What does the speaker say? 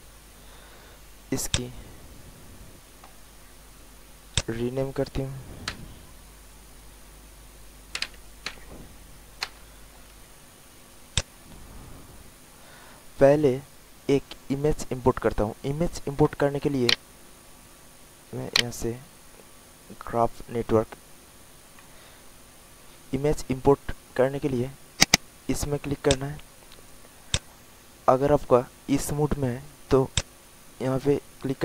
इसकी रीनेम करती हूँ। पहले एक इमेज इंपोर्ट करता हूँ। इमेज इंपोर्ट करने के लिए मैं यहाँ से ग्राफ नेटवर्क इमेज इंपोर्ट करने के लिए इसमें क्लिक करना है। अगर आपका इस मोड में है तो यहाँ पे क्लिक